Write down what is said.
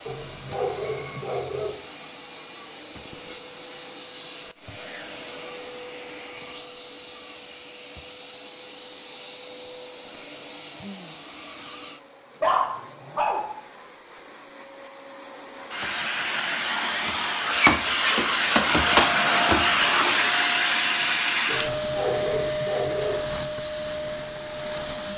(no speech)